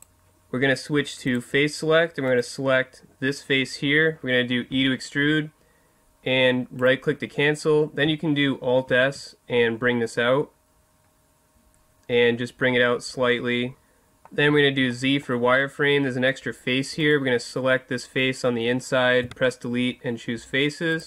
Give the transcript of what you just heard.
we're going to switch to face select, and we're going to select this face here. We're going to do E to extrude and right click to cancel. Then you can do Alt S and bring this out and just bring it out slightly. Then we're going to do Z for wireframe. There's an extra face here. We're going to select this face on the inside, press delete and choose faces.